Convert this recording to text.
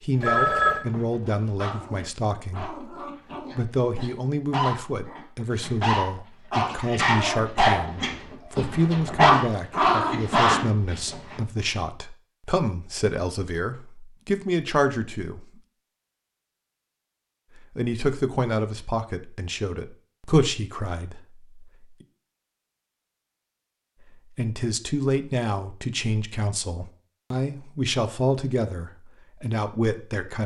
He knelt and rolled down the leg of my stocking, but though he only moved my foot ever so little, it caused me sharp pain, for feeling was coming back after the first numbness of the shot. "Come," said Elzevir, "give me a charge or two." Then he took the coin out of his pocket and showed it. "Push," he cried, "and 'tis too late now to change counsel. We shall fall together and outwit their cunning."